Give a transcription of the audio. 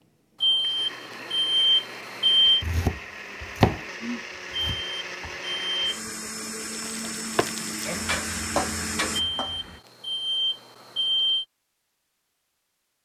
(no speech)